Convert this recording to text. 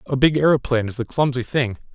A big aeroplane is a clumsy thing.